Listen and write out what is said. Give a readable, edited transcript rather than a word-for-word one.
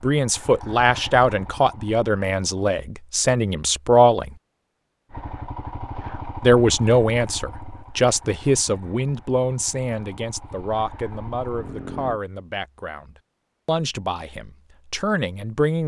Brian's foot lashed out and caught the other man's leg, sending him sprawling. There was no answer, just the hiss of wind-blown sand against the rock and the mutter of the car in the background. Plunged by him, turning and bringing